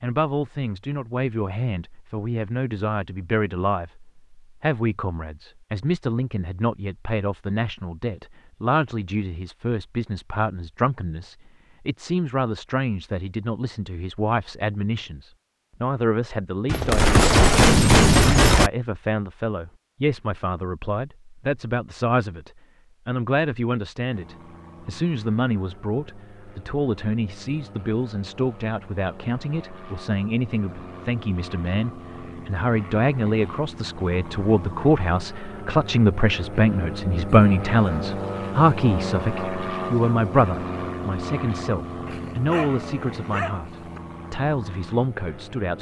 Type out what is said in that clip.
And above all things, do not wave your hand, for we have no desire to be buried alive. Have we, comrades? As Mr. Lincoln had not yet paid off the national debt, largely due to his first business partner's drunkenness, it seems rather strange that he did not listen to his wife's admonitions. Neither of us had the least idea if I ever found the fellow. Yes, my father replied. That's about the size of it, and I'm glad if you understand it. As soon as the money was brought, the tall attorney seized the bills and stalked out without counting it or saying anything of "Thank you, Mr. Man," and hurried diagonally across the square toward the courthouse, clutching the precious banknotes in his bony talons. Harkee, Suffolk, you are my brother, my second self, and know all the secrets of my heart. Tails of his long coat stood out